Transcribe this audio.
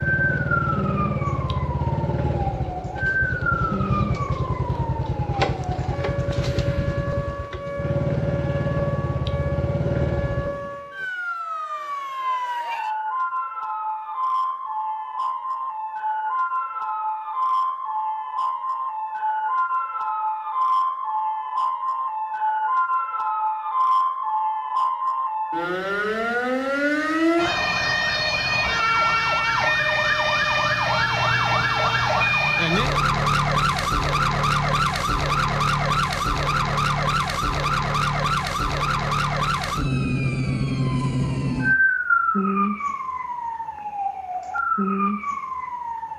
(no speech)